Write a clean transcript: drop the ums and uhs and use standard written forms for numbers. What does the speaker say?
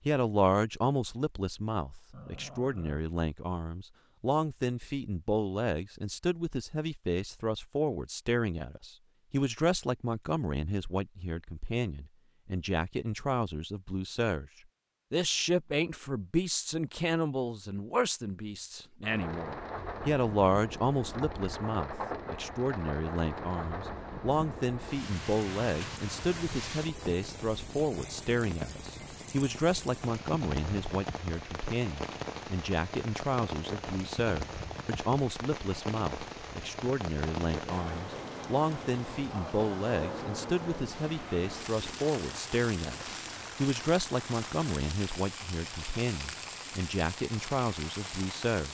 He had a large, almost lipless mouth, extraordinary lank arms, long thin feet and bow legs, and stood with his heavy face thrust forward, staring at us. He was dressed like Montgomery and his white-haired companion, in jacket and trousers of blue serge. "This ship ain't for beasts and cannibals and worse than beasts anymore." He had a large, almost lipless mouth, extraordinary lank arms, long thin feet and bow legs, and stood with his heavy face thrust forward, staring at us. He was dressed like Montgomery and his white-haired companion, in jacket and trousers of blue serge, almost lipless mouth, extraordinary lank arms, long thin feet and bow legs, and stood with his heavy face thrust forward, staring at us. He was dressed like Montgomery and his white-haired companion, in jacket and trousers of blue serge,